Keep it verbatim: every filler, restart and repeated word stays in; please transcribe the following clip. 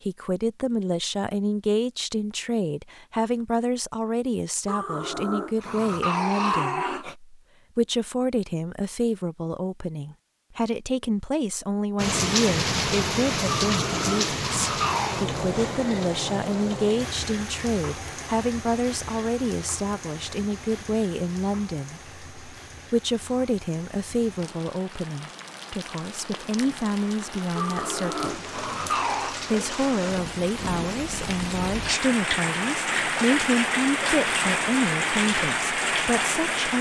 He quitted the militia and engaged in trade, having brothers already established in a good way in London, which afforded him a favorable opening. Had it taken place only once a year, it could have been a grievance. He quitted the militia and engaged in trade, having brothers already established in a good way in London, which afforded him a favorable opening. Intercourse with any families beyond that circle. His horror of late hours and large dinner parties made him unfit for any acquaintance, but such